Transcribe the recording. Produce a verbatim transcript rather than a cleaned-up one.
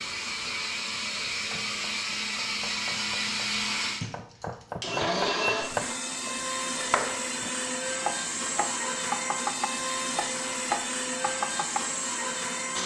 (no speech)